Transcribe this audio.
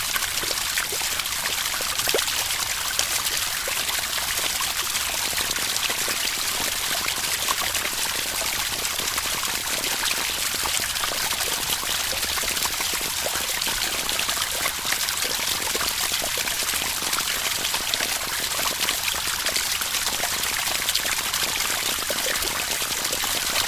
(no speech)